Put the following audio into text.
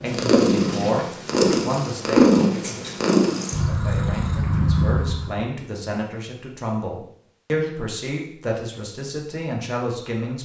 Before, once the state of the arrangement transferred his claim to the senatorship to Trumbull. Here he perceived that his rusticity and shallow skimmings